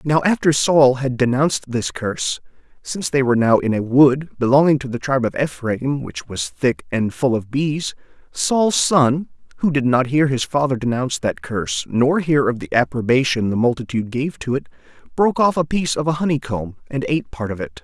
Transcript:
Now after Saul had denounced this curse, since they were now in a wood belonging to the tribe of Ephraim, which was thick and full of bees, Saul's son, who did not hear his father denounce that curse, nor hear of the approbation the multitude gave to it, broke off a piece of a honeycomb and ate part of it.